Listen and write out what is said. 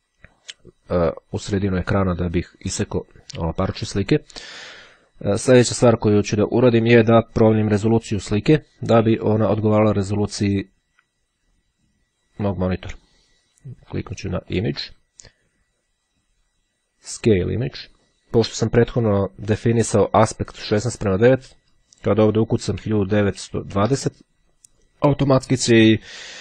u sredinu ekrana da bih isekao parče slike. Sljedeća stvar koju ću da uradim je da promijenim rezoluciju slike da bi ona odgovarala rezoluciji mog monitora. Kliknut ću na Image, Scale Image. Pošto sam prethodno definisao aspekt 16:9, kada ovdje ukucam 1920, automatski će i